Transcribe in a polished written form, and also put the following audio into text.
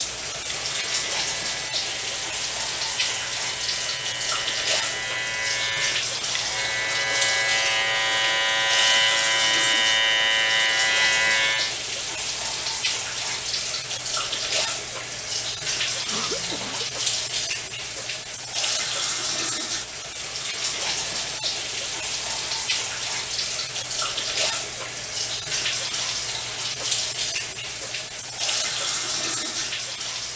(no speech)